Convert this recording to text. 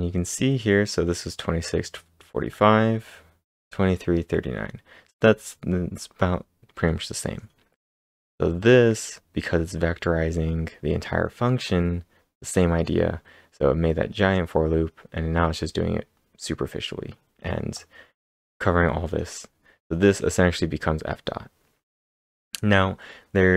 You can see here, so this is 26.45, 23.39. That's about pretty much the same. So this, because it's vectorizing the entire function, the same idea. So it made that giant for loop, and now it's just doing it superficially and covering all this. So this essentially becomes f dot. Now,